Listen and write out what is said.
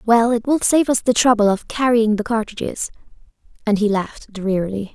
Well, it will save us the trouble of carrying the cartridges." And he laughed drearily.